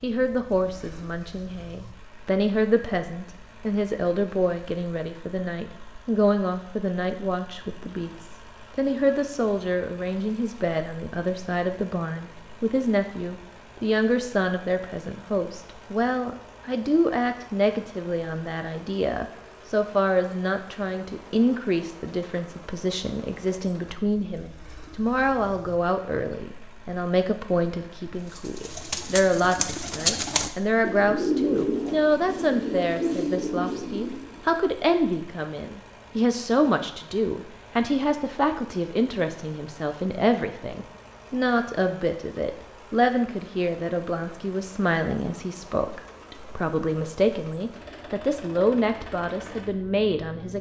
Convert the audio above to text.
He heard the horses munching hay, then he heard the peasant and his elder boy getting ready for the night, and going off for the night watch with the beasts. Then he heard the soldier arranging his bed on the other side of the barn, with his nephew, the younger son of their peasant host. "Well, I do act negatively on that idea, so far as not trying to increase the difference of position existing between him and me. Tomorrow I'll go out early, and I'll make a point of keeping cool. There are lots tonight, and there are grouse too." "No, that's unfair," said Veslovsky. "How could envy come in? He has so much to do, and he has the faculty of interesting himself in everything." "Not a bit of it." Levin could hear that Oblonsky was smiling as he spoke, probably mistakenly, that this low-necked bodice had been made on his